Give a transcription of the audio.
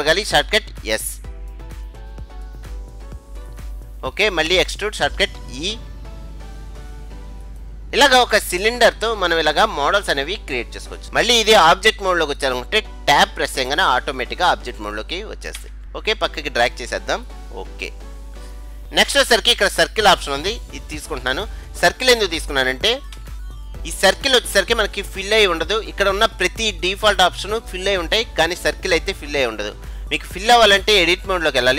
కలి shortcut yes. Okay, మళ్ళీ extrude shortcut ఈ. ఇలాగా ఒక సిలిండర్తో మనం ఇలాగా మోడల్స్ అనేవి క్రియేట్ చేసుకోవచ్చు. మళ్ళీ ఇది ఆబ్జెక్ట్ మోడ్లోకి వచ్చారంటే ట్యాబ్ ప్రెస్ చేయగానే ఆటోమేటిక్గా ఆబ్జెక్ట్ మోడ్లోకి వచ్చేస్తాయి. ఓకే, పక్కకి డ్రాగ్ చేసేద్దాం. ఓకే, నెక్స్ట్ వచ్చేసరికి ఇక్కడ సర్కిల్ ఆప్షన్ ఉంది, ఇది తీసుకుంటున్నాను. సర్కిల్ ఎందుకు తీసుకున్నానంటే ఈ సర్కిల్ వచ్చేసరికి మనకి ఫిల్ అయ్యి ఉండదు. ఇక్కడ ఉన్న ప్రతి డిఫాల్ట్ ఆప్షన్ ఫిల్ అయి ఉంటాయి, కానీ సర్కిల్ అయితే ఫిల్ అయ్యి ఉండదు. మీకు ఫిల్ అవ్వాలంటే ఎడిట్ మోడ్లోకి వెళ్ళాలి.